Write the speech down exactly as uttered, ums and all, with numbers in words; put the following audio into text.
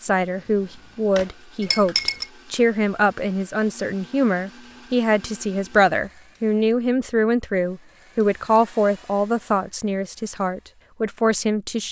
outsider who would, he hoped, cheer him up in his uncertain humor, he had to see his brother, who knew him through and through, who would call forth all the thoughts nearest his heart, would force him to